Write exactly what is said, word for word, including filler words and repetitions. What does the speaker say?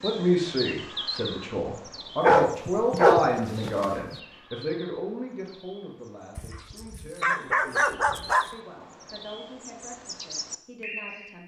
"Let me see," said the troll. "I've got twelve lions in the garden. If they could only get hold of the lad, they'd soon tear him to pieces." Well, for those who had breakfasted, he did not attempt